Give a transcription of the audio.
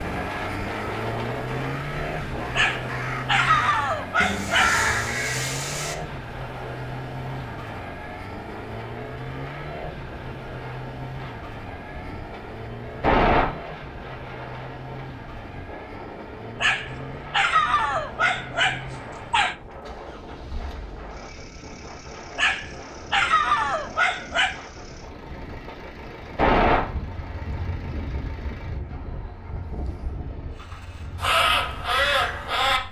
(no speech)